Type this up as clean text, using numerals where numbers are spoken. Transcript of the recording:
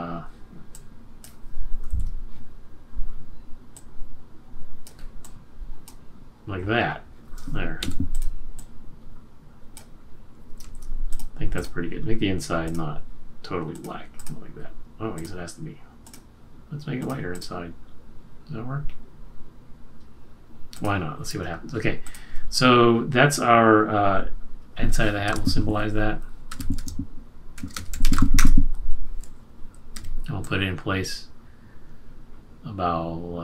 like that. There. I think that's pretty good. Make the inside not totally black, like that. Oh, I guess it has to be. Let's make it lighter inside. Does that work? Why not? Let's see what happens. Okay, so that's our inside of the hat. We'll symbolize that. And we'll put it in place about